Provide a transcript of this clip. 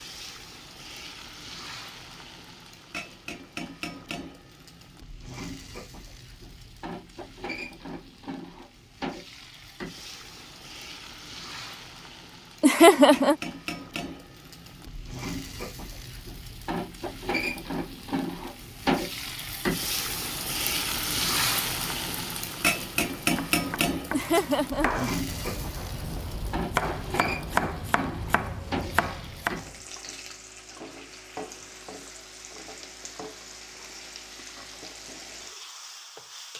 (no speech)